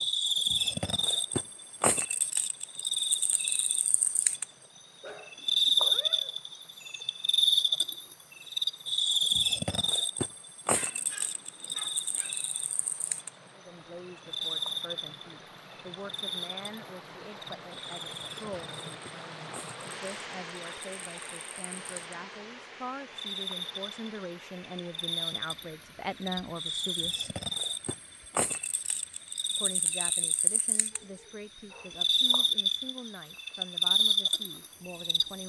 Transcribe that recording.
Before its frozen heat. The works of man will create but as a scroll. This, as we are told by Sir Stanford Raffles, far exceeded in force and duration any of the known outbreaks of Etna or Vesuvius. According to Japanese tradition, this great peak was upheaved in a single night from the bottom of the sea more than 21